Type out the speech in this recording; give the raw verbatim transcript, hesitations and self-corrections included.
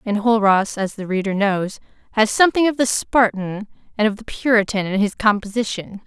Enjolras, as the reader knows, has something of the Spartan and of the Puritan in his composition.